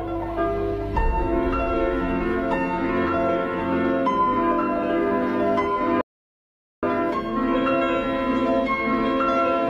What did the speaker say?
(no speech)